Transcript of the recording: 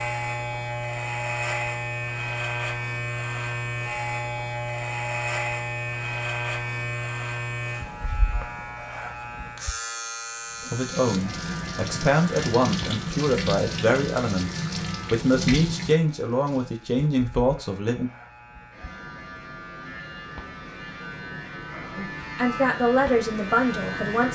of its own, expand at once and purify its very elements, which must needs change along with the changing thoughts of living. And that the letters in the bundle had once